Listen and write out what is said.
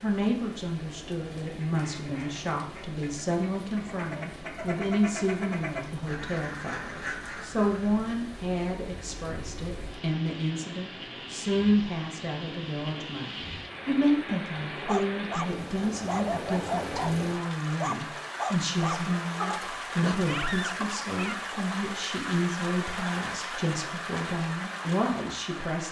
Her neighbors understood that it must have been a shock to be suddenly confronted with any souvenir of the hotel fire. So one had expressed it, and the incident soon passed out of the village mind. It made Becky clear that it does look different to Mary Lynn, and she is now either a peaceful sleep from which she easily takes just before dawn, was she pressed